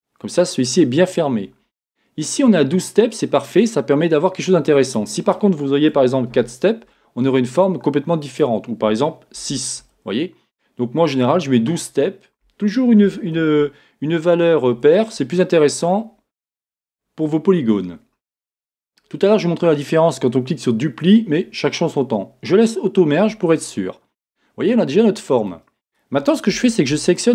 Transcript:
Comme ça, celui-ci est bien fermé. Ici, on a 12 steps, c'est parfait, ça permet d'avoir quelque chose d'intéressant. Si par contre, vous auriez par exemple 4 steps, on aurait une forme complètement différente. Ou par exemple, 6, vous voyez. Donc moi, en général, je mets 12 steps. Toujours une valeur paire, c'est plus intéressant pour vos polygones. Tout à l'heure, je vous montrais la différence quand on clique sur Dupli, mais chaque chose son temps. Je laisse Auto-merge pour être sûr. Vous voyez, on a déjà notre forme. Maintenant, ce que je fais, c'est que je sélectionne